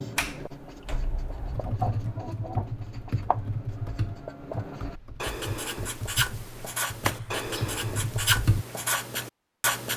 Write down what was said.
(no speech)